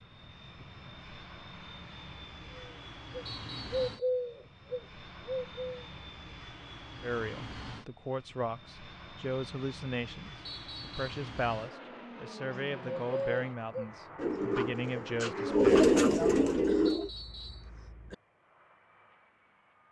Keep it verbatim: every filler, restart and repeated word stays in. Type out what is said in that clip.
Burial. The quartz rocks. Joe's hallucinations. The precious ballast. A survey of the gold-bearing mountains. The beginning of Joe's despair.